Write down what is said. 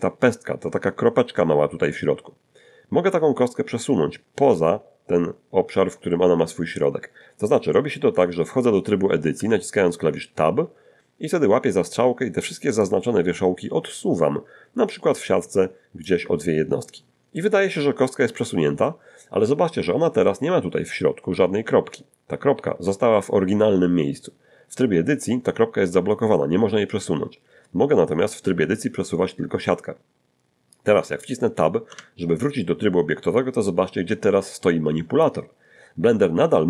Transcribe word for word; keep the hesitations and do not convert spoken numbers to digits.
ta pestka, ta taka kropeczka mała tutaj w środku. Mogę taką kostkę przesunąć poza ten obszar, w którym ona ma swój środek. To znaczy, robi się to tak, że wchodzę do trybu edycji, naciskając klawisz Tab i wtedy łapię za strzałkę i te wszystkie zaznaczone wierzchołki odsuwam, na przykład w siatce gdzieś o dwie jednostki. I wydaje się, że kostka jest przesunięta, ale zobaczcie, że ona teraz nie ma tutaj w środku żadnej kropki. Ta kropka została w oryginalnym miejscu. W trybie edycji ta kropka jest zablokowana, nie można jej przesunąć. Mogę natomiast w trybie edycji przesuwać tylko siatkę. Teraz jak wcisnę Tab, żeby wrócić do trybu obiektowego, to zobaczcie, gdzie teraz stoi manipulator. Blender nadal